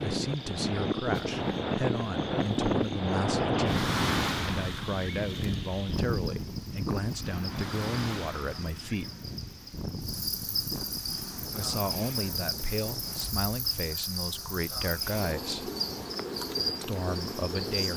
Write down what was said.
I seemed to see her crash head-on into one of the massive timbers, and I cried out involuntarily and glanced down at the girl in the water at my feet. I saw only that pale, smiling face and those great dark eyes. Storm of a day or